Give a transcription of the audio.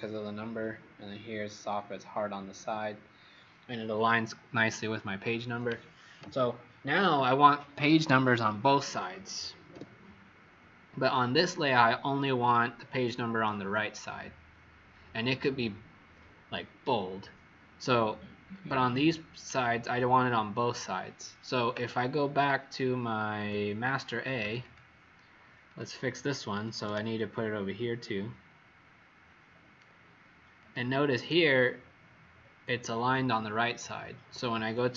because of the number, and then here's soft, it's hard on the side, and it aligns nicely with my page number. So now I want page numbers on both sides, but on this layout I only want the page number on the right side, and it could be like bold. So but on these sides I want it on both sides. So if I go back to my master A, let's fix this one. So I need to put it over here too, and notice here it's aligned on the right side. So when I go to